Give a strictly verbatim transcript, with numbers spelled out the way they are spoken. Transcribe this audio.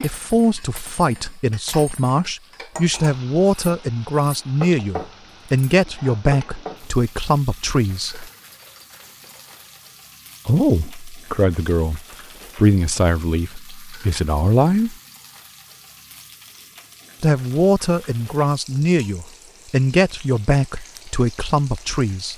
If forced to fight in a salt marsh, you should have water and grass near you, and get your back to a clump of trees. "Oh," cried the girl, breathing a sigh of relief. "Is it our lion?" To have water and grass near you, and get your back to a clump of trees.